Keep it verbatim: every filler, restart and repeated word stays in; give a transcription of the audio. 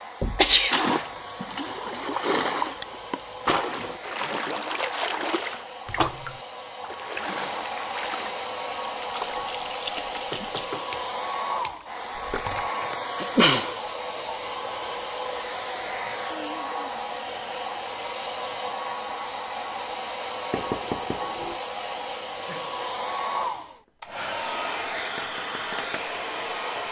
(no speech)